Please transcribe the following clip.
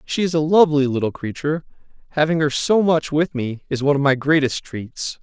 She is a lovely little creature. Having her so much with me is one of my greatest treats.